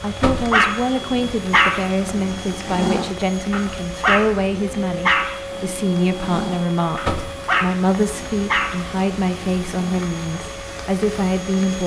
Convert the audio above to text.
I thought I was well acquainted with the various methods by which a gentleman can throw away his money, the senior partner remarked. My mother's feet and hide my face on her knees, as if I had been a boy.